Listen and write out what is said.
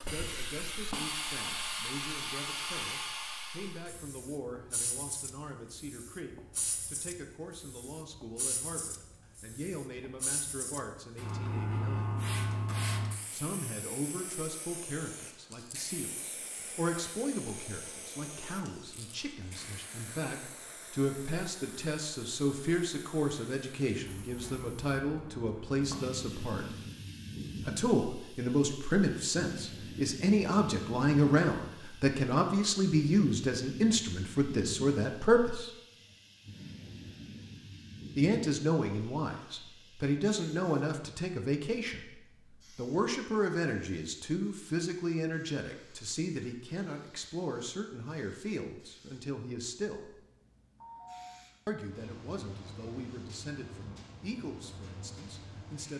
Judge Augustus H. Shanks, Major of Brevet Colonel, came back from the war having lost an arm at Cedar Creek to take a course in the law school at Harvard, and Yale made him a Master of Arts in 1889. Some had over-trustful characters like the Seals, or exploitable characters like cows and chickens. In fact, to have passed the tests of so fierce a course of education gives them a title to a place thus apart. A tool, in the most primitive sense, is any object lying around that can obviously be used as an instrument for this or that purpose. The ant is knowing and wise, but he doesn't know enough to take a vacation. The worshipper of energy is too physically energetic to see that he cannot explore certain higher fields until he is still. Argue that it wasn't as though we were descended from eagles, for instance, instead